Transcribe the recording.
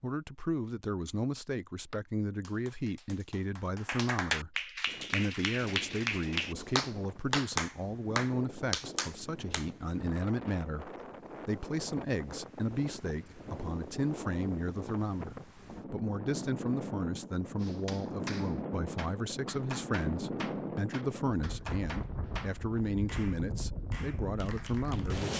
In order to prove that there was no mistake respecting the degree of heat indicated by the thermometer, and that the air which they breathed was capable of producing all the well-known effects of such a heat on inanimate matter, they placed some eggs and a beefsteak upon a tin frame near the thermometer, but more distant from the furnace than from the wall of the room. By 5 or 6 of his friends entered the furnace, and, after remaining 2 minutes, they brought out a thermometer which